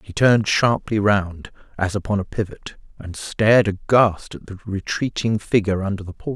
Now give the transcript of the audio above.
He turned sharply round, as upon a pivot, and stared aghast at the retreating figure under the porch.